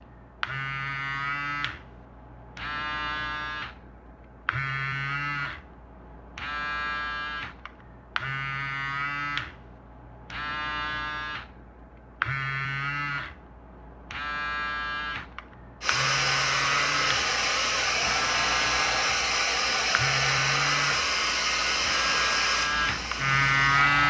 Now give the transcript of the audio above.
(no speech)